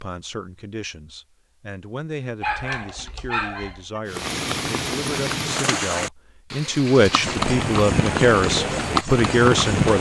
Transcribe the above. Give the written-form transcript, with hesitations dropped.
upon certain conditions, and when they had obtained the security they desired, they delivered up the citadel, into which the people of Machaerus put a garrison for